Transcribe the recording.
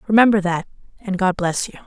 Remember that, and God bless you.